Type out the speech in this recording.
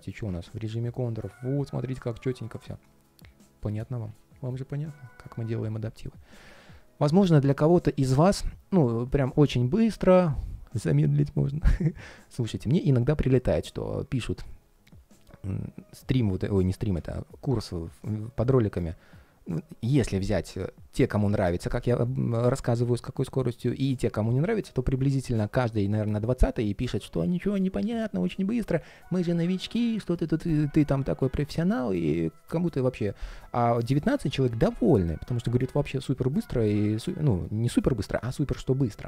Те что у нас в режиме контуров? Вот, смотрите, как четенько все. Понятно вам? Вам же понятно, как мы делаем адаптивы. Возможно, для кого-то из вас, ну, прям очень быстро, замедлить можно. Слушайте, мне иногда прилетает, что пишут стрим, ой, не стрим, это курс под роликами. Если взять те, кому нравится, как я рассказываю, с какой скоростью, и те, кому не нравится, то приблизительно каждый, наверное, 20-й пишет, что ничего непонятно, очень быстро, мы же новички, что ты там такой профессионал, и кому-то вообще... А 19 человек довольны, потому что, говорит, вообще супер быстро, и, ну, не супер быстро, а супер что быстро.